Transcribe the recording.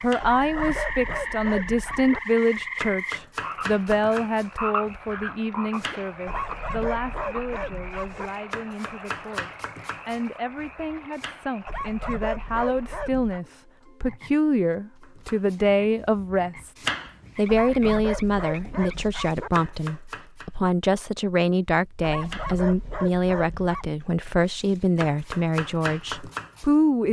Her eye was fixed on the distant village church. The bell had tolled for the evening service. The last villager was lagging into the court, and everything had sunk into that hallowed stillness peculiar to the day of rest. They buried Amelia's mother in the churchyard at Brompton, upon just such a rainy, dark day as Amelia recollected when first she had been there to marry George. Who